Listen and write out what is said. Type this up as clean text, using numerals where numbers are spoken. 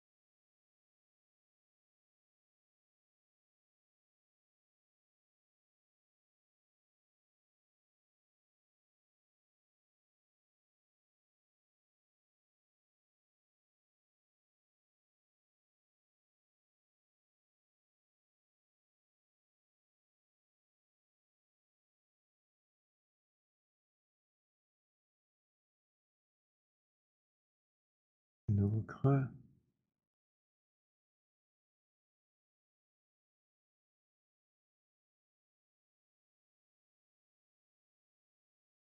Nouveau creux.